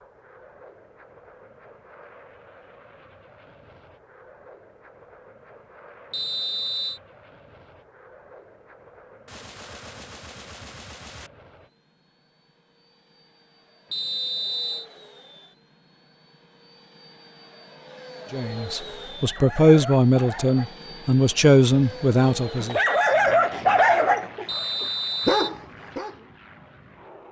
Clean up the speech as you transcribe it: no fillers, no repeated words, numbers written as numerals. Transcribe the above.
James was proposed by Middleton and was chosen without opposition.